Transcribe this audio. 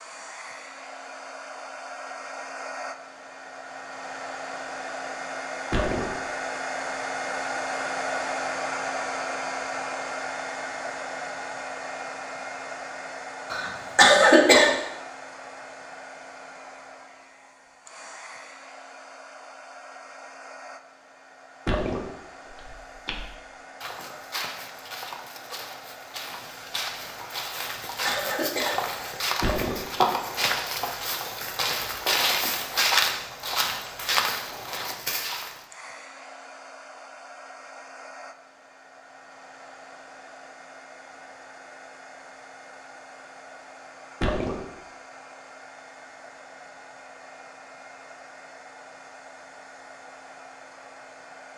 (no speech)